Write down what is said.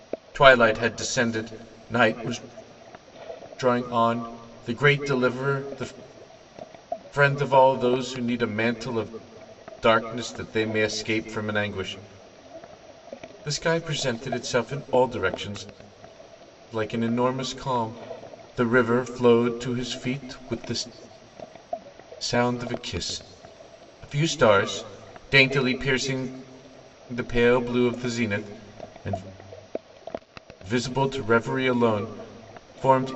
Twilight had descended. Night was drawing on. The great deliverer, the friend of all those who need a mantle of darkness that they may escape from an anguish. The sky presented itself in all directions like an enormous calm. The river flowed to his feet with the sound of a kiss. A few stars, daintily piercing the pale blue of the zenith, and visible to reverie alone, formed